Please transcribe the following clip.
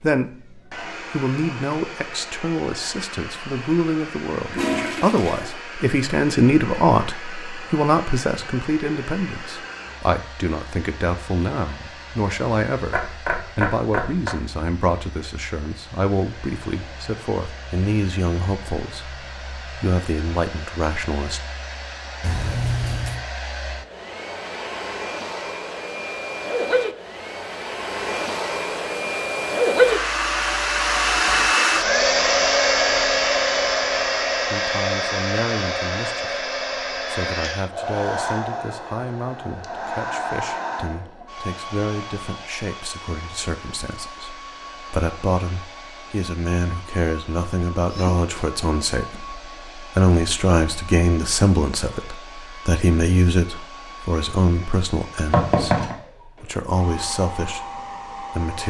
then he will need no external assistance for the ruling of the world. Otherwise, if he stands in need of aught, he will not possess complete independence. I do not think it doubtful now, nor shall I ever, and by what reasons I am brought to this assurance, I will briefly set forth. In these young hopefuls, you have the enlightened rationalist. Time for merriment and mischief, so that I have today ascended this high mountain to catch fish. And takes very different shapes according to circumstances, but at bottom he is a man who cares nothing about knowledge for its own sake, and only strives to gain the semblance of it, that he may use it for his own personal ends, which are always selfish and material.